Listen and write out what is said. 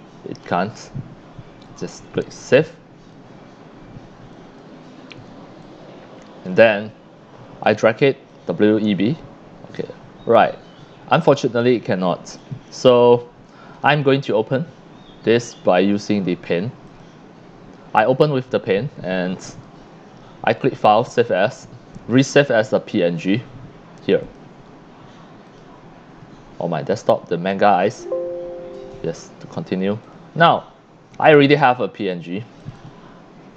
it can't. Just click save. And then I drag it WEB. Okay, right. Unfortunately, it cannot. So I'm going to open this by using the pen. I open with the pen and I click File, Save As, resave as a PNG here. On my desktop, the manga eyes. Yes, to continue. Now, I already have a PNG.